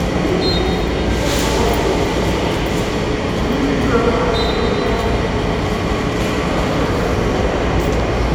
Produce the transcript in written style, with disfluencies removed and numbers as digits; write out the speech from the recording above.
(no speech)